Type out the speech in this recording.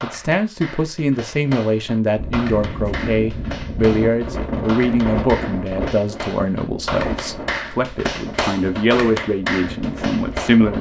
It stands to pussy in the same relation that indoor croquet, billiards, or reading a book in bed does to our noble selves, reflected with kind of yellowish radiation somewhat similar